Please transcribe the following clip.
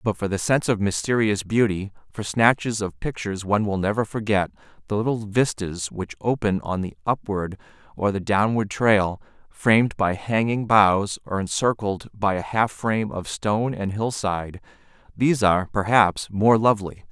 but for the sense of mysterious beauty, for snatches of pictures one will never forget, the little vistas which open on the upward or the downward trail, framed by hanging boughs or encircled by a half-frame of stone and hillside, these are, perhaps, more lovely.